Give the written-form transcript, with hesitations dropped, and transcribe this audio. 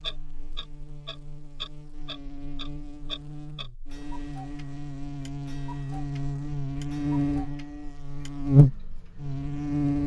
(no speech)